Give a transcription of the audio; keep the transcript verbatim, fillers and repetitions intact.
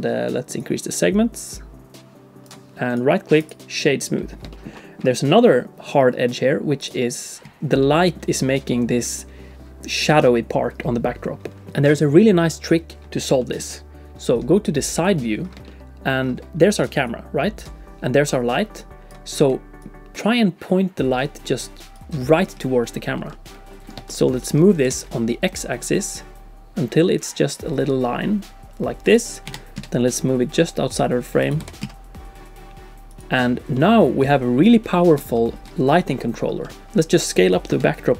Uh, let's increase the segments and right click shade smooth. There's another hard edge here, which is the light is making this shadowy part on the backdrop. And there's a really nice trick to solve this. So go to the side view and there's our camera, right? And there's our light. So try and point the light just right towards the camera. So let's move this on the x-axis until it's just a little line like this. Then let's move it just outside of the frame. And now we have a really powerful lighting controller. Let's just scale up the backdrop